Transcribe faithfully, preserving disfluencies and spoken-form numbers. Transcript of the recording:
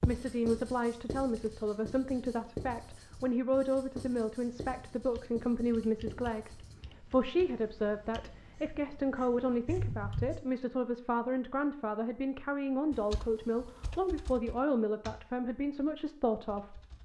Mister Dean was obliged to tell Missus Tulliver something to that effect when he rode over to the mill to inspect the books in company with Missus Glegg, for she had observed that, if Guest and Co would only think about it, Mister Tulliver's father and grandfather had been carrying on Dorlcote Mill long before the oil mill of that firm had been so much as thought of.